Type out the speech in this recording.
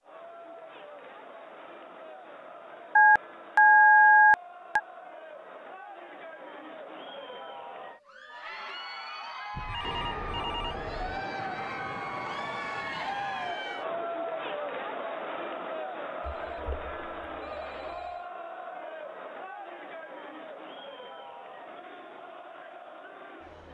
(no speech)